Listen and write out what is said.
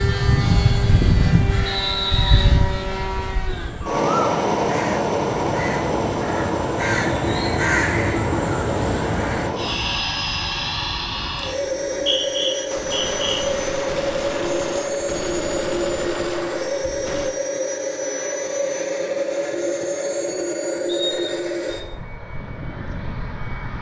(no speech)